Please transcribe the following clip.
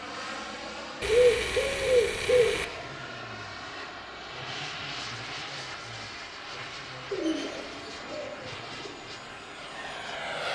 (no speech)